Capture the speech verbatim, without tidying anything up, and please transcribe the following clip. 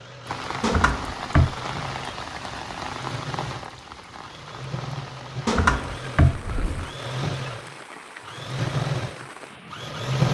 (no speech)